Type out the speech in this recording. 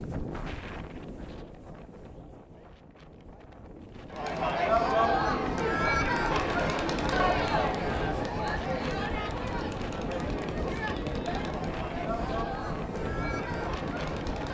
(no speech)